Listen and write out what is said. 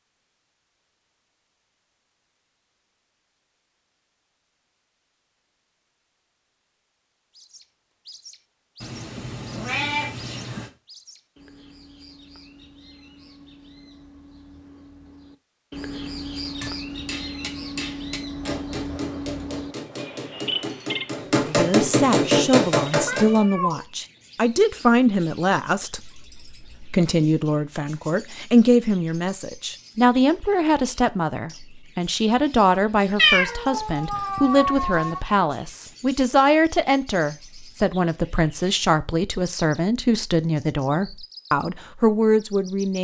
Sat Chauvelin still on the watch. "I did find him at last," continued Lord Fancourt, "and gave him your message." Now the Emperor had a stepmother, and she had a daughter by her first husband who lived with her in the palace. "We desire to enter," said one of the princes sharply to a servant who stood near the door. Her words would remain